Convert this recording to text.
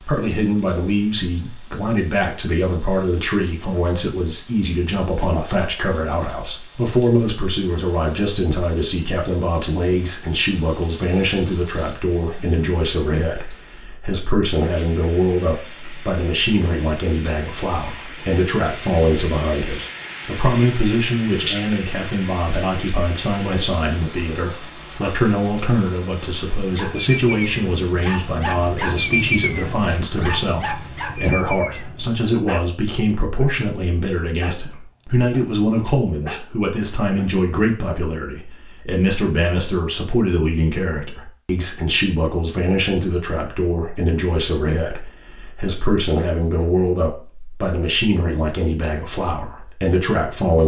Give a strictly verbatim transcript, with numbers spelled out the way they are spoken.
Partly hidden by the leaves, he glided back to the other part of the tree from whence it was easy to jump upon a thatch-covered outhouse. The foremost pursuers arrived just in time to see Captain Bob's legs and shoe buckles vanishing through the trapdoor in the joist overhead, his person having been whirled up by the machinery like any bag of flour, and the trap falling to behind him. The prominent position which Anne and Captain Bob had occupied side by side in the theater left her no alternative but to suppose that the situation was arranged by Bob as a species of defiance to herself, and her heart, such as it was, became proportionately embittered against him. United was one of Coleman's, who at this time enjoyed great popularity, and Mister Bannister supported the leading character. Legs and shoe buckles vanishing through the trapdoor in the joist overhead, his person having been whirled up by the machinery like any bag of flour, and the trap falling